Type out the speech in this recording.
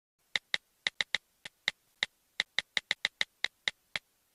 (no speech)